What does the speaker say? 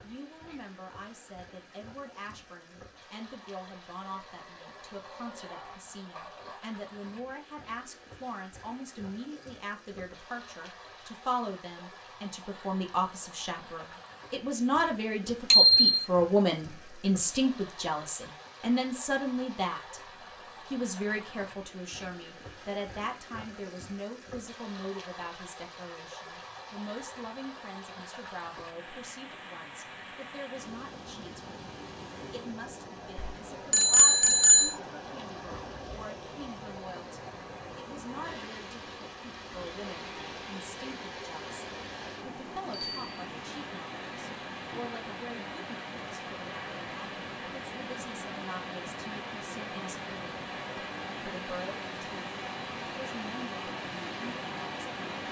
You will remember I said that Edward Ashburn and the girl had gone off that night to a concert at the casino, and that Leonora had asked Florence almost immediately after their departure to follow them and to perform the office of chaperone. It was not a very difficult feat for a woman instinct with jealousy. And then suddenly that. He was very careful to assure me that at that time there was no physical motive about his declaration. The most loving friends of Mr. Browborough perceived at once that there was not a chance for him. It must have been as if the bride had approved her handiwork or a king her loyalty. It was not a very difficult feat for a woman instinct with jealousy. But the fellow talked like a chief novelist, or like a very good novelist, for the matter of that. It's the business of a novelist to make these symptoms clear. For the girl, too, it was memorable and even pleasant.